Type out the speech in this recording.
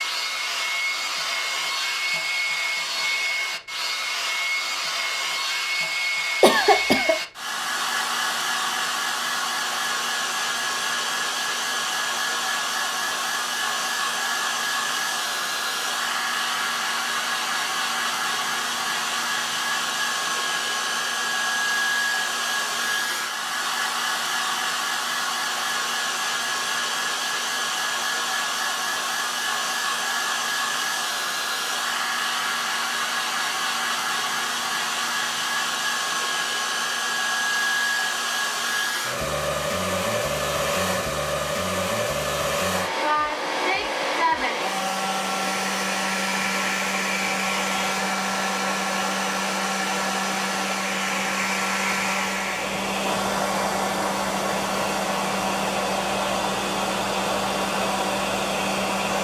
(no speech)